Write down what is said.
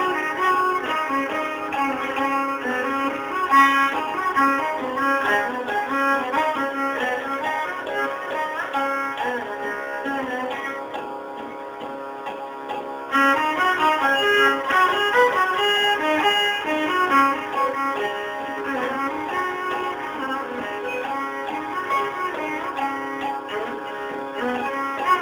(no speech)